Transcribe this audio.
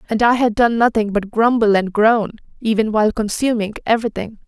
and I had done nothing but grumble and groan, even while consuming everything.